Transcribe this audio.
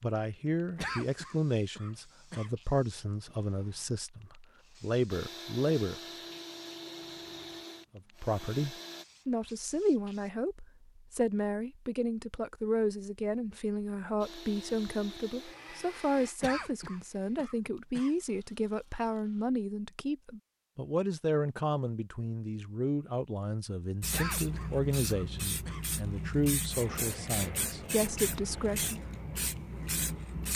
but I hear the exclamations of the partisans of another system. Labor, labor. Of property. Not a silly one, I hope, said Mary, beginning to pluck the roses again and feeling her heart beat uncomfortably. So far as self is concerned, I think it would be easier to give up power and money than to keep them. But what is there in common between these rude outlines of instinctive organization and the true social science? Guest of discretion.